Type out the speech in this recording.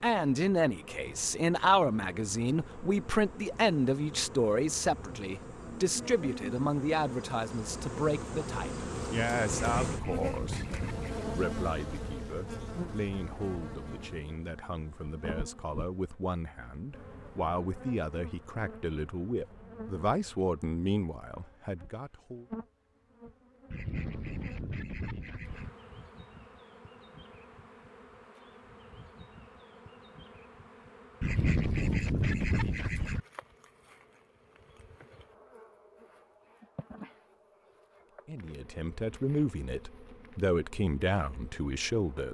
And in any case, in our magazine, we print the end of each story separately, distributed among the advertisements to break the type. Yes, of course, replied the keeper, laying hold of the chain that hung from the bear's collar with one hand, while with the other he cracked a little whip. The vice warden, meanwhile, had got hold... any attempt at removing it, though it came down to his shoulder.